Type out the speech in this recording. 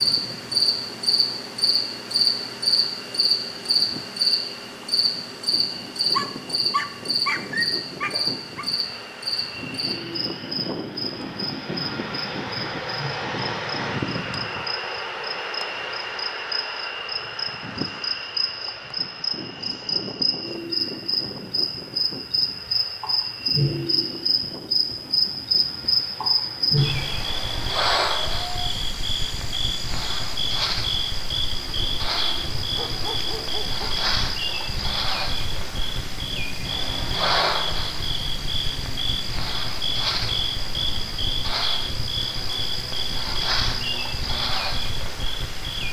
(no speech)